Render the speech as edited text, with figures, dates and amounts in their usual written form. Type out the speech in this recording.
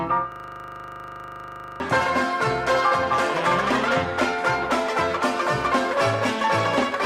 (no speech)